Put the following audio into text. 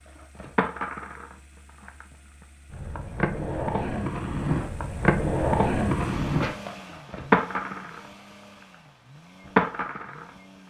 (no speech)